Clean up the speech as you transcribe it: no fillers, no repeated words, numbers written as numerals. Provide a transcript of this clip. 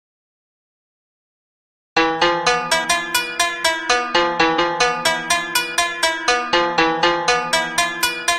(no speech)